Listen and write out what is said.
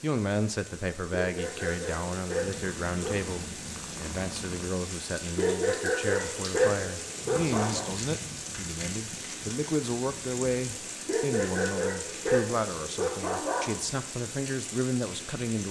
The young man set the paper bag he carried down on the littered round table and advanced to the girl who sat in the little wicker chair before the fire. Means, doesn't it? He demanded. The liquids will work their way into one another through bladder or something. She had snapped on her fingers the ribbon that was cutting into